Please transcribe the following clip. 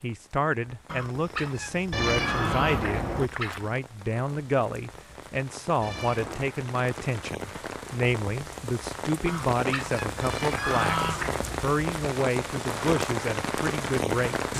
He started and looked in the same direction as I did, which was right down the gully, and saw what had taken my attention, namely, the stooping bodies of a couple of blacks, hurrying away through the bushes at a pretty good rate.